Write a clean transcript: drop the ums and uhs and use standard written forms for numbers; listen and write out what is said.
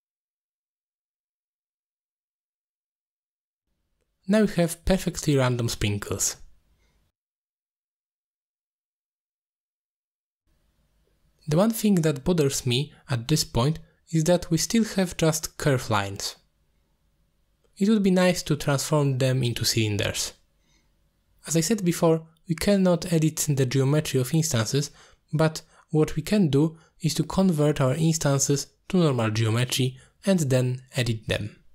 Now we have perfectly random sprinkles. The one thing that bothers me at this point is that we still have just curved lines. It would be nice to transform them into cylinders. As I said before, we cannot edit the geometry of instances, but what we can do is to convert our instances to normal geometry and then edit them.